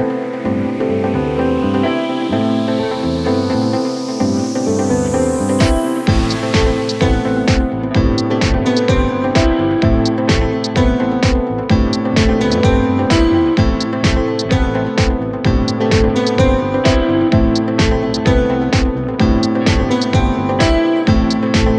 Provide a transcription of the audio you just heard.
(no speech)